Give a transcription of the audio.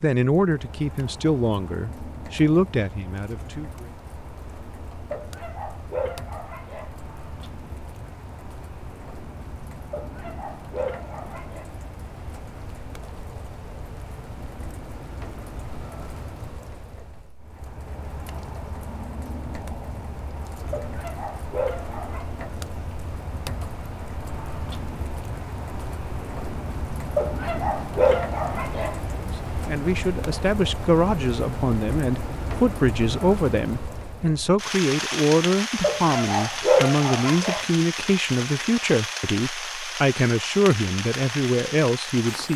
Then, in order to keep him still longer, she looked at him out of two great... and we should establish garages upon them and footbridges over them, and so create order and harmony among the means of communication of the future. I can assure him that everywhere else he would see